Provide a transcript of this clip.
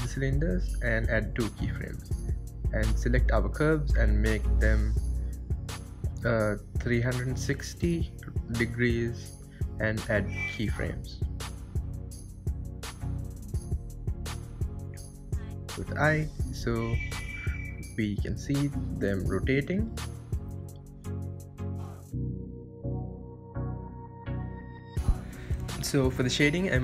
the cylinders and add 2 keyframes, and select our curves and make them 360 degrees and add keyframes. With I, so we can see them rotating. So for the shading, I'm